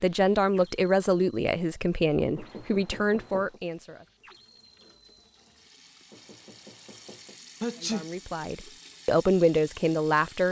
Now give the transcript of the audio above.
The gendarme looked irresolutely at his companion, who returned for answer. The gendarme replied. The open windows came the laughter